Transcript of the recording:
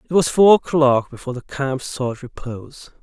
It was 4 o'clock before the camp sought repose.